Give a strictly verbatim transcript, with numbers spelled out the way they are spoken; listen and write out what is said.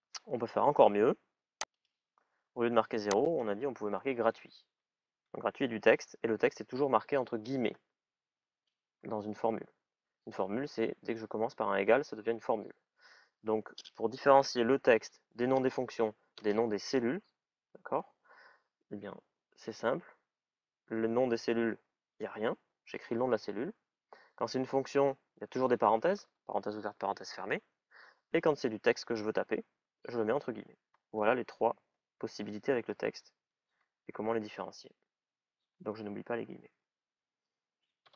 on peut faire encore mieux. Au lieu de marquer zéro, on a dit on pouvait marquer gratuit. Donc, gratuit est du texte, et le texte est toujours marqué entre guillemets dans une formule. Une formule, c'est dès que je commence par un égal, ça devient une formule. Donc, pour différencier le texte des noms des fonctions, des noms des cellules, d'accord, eh bien, c'est simple. Le nom des cellules, il n'y a rien. J'écris le nom de la cellule. Quand c'est une fonction, il y a toujours des parenthèses, parenthèse ouverte, parenthèse fermée. Et quand c'est du texte que je veux taper, je le mets entre guillemets. Voilà les trois possibilités avec le texte et comment les différencier. Donc je n'oublie pas les guillemets.